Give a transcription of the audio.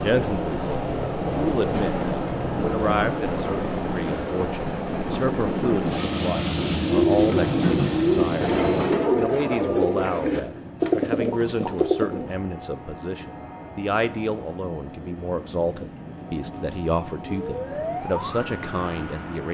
Gentlemen, you will admit that, when arrived at a certain degree of fortune, superfluities of life are all that can be desired. The ladies will allow that, when having risen to a certain eminence of position, the ideal alone can be more exalted, that he offered to them, but of such a kind as the